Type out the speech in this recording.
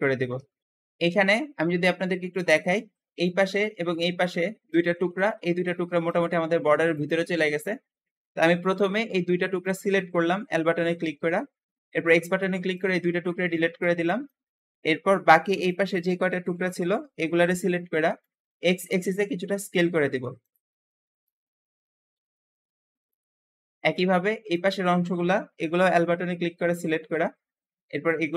করে দেব। এখানে আমি যদি আপনাদেরকে একটু দেখাই, এই পাশে এবং এই পাশে দুইটা টুকরা, এই দুইটা টুকরা মোটামুটি আমাদের বর্ডারের ভিতরে চলে গেছে। তো আমি প্রথমে এই দুইটা টুকরা সিলেক্ট করলাম এল বাটনে ক্লিক করে, এরপর এক্স বাটনে ক্লিক করে এই দুইটা টুকরা ডিলিট করে দিলাম। এরপর বাকি এই পাশে যে কয়টা টুকরা ছিল এগুলারে সিলেক্ট করে এক্স এক্সিসে কিছুটা স্কেল করে দিব। একইভাবে এই পাশের অংশগুলা এগুলো এল বাটনে ক্লিক করে সিলেক্ট করা, এরপর